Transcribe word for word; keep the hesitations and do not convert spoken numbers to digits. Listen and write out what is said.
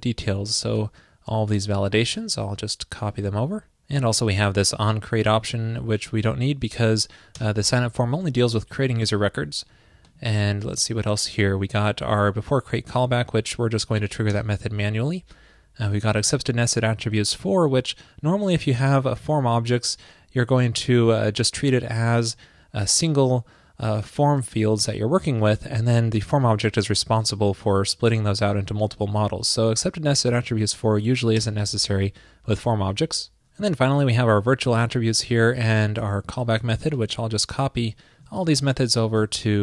details. So all these validations, I'll just copy them over. And also we have this on create option, which we don't need because uh, the sign up form only deals with creating user records. And let's see what else here. We got our before create callback, which we're just going to trigger that method manually. Uh, we got accepted nested attributes for, which normally if you have a form objects, you're going to uh, just treat it as a single uh, form fields that you're working with, and then the form object is responsible for splitting those out into multiple models. So accepted nested attributes for usually isn't necessary with form objects. And then finally we have our virtual attributes here and our callback method, which I'll just copy all these methods over to